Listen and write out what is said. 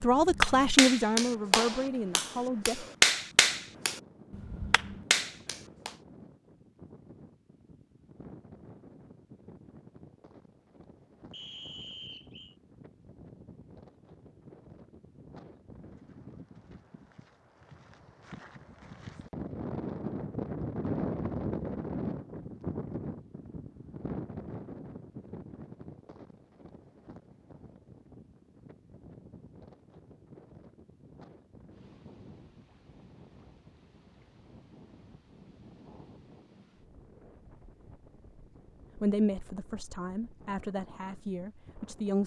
Through all the clashing of his armor reverberating in the hollow depth. When they met for the first time, after that half year which the young